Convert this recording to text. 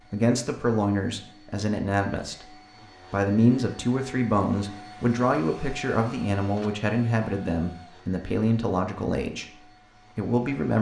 against the purloiners as an anatomist, by the means of 2 or 3 bones, would draw you a picture of the animal which had inhabited them in the paleontological age. It will be remembered